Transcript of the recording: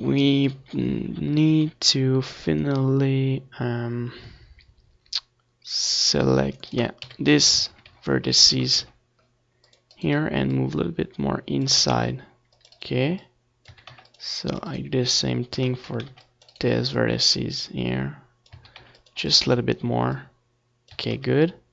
we need to finally select this vertices here and move a little bit more inside. Okay, so I do the same thing for these vertices here, just a little bit more. Okay, good.